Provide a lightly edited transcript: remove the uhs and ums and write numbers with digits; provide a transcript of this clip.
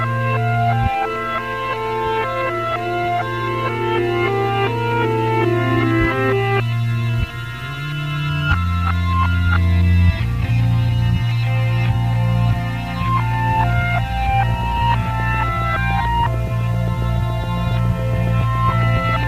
(no speech)